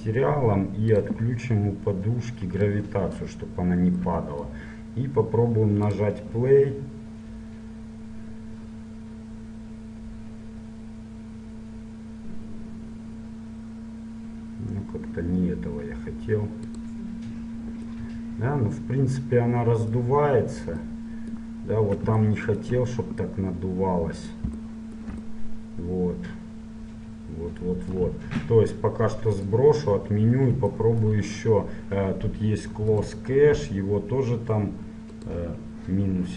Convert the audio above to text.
материалом и отключим у подушки гравитацию, чтобы она не падала. И попробуем нажать play. Ну, как-то не этого я хотел. Да, ну, в принципе, она раздувается. Да, вот там не хотел, чтобы так надувалось. Вот. Вот. То есть пока что сброшу, отменю и попробую еще. Тут есть close cache, его тоже там минус